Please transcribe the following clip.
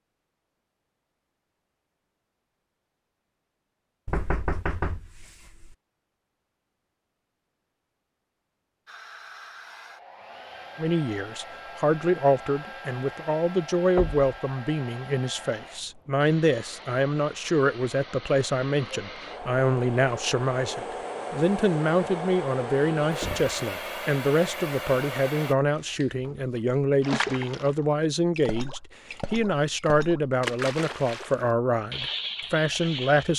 Many years, hardly altered, and with all the joy of welcome beaming in his face. Mind this, I am not sure it was at the place I mentioned. I only now surmise it. Linton mounted me on a very nice chestnut, and the rest of the party having gone out shooting, and the young ladies being otherwise engaged, he and I started about 11 o'clock for our ride. Fashioned lattice